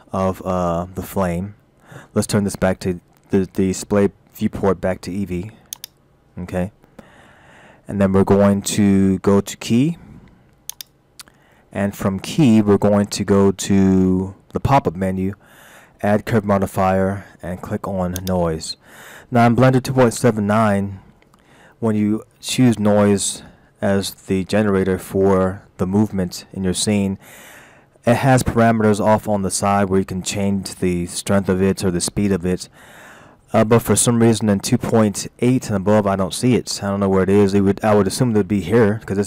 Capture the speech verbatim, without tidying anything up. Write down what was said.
of uh, the flame. Let's turn this back to the, the display viewport back to Eevee. Okay. And then we're going to go to key. And from key, we're going to go to the pop-up menu, add curve modifier, and click on noise. Now in Blender two point seven nine, when you choose noise as the generator for the movement in your scene, it has parameters off on the side where you can change the strength of it or the speed of it. Uh, but for some reason in two point eight and above, I don't see it. I don't know where it is. It would, I would assume it would be here because